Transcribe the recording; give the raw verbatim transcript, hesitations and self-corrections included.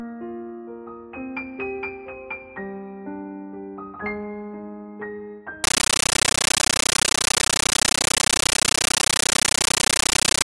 (no speech)